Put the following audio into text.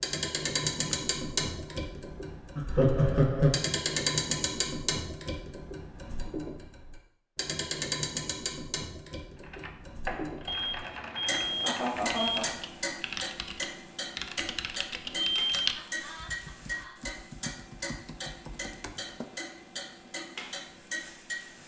(no speech)